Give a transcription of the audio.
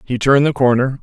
He turned the corner,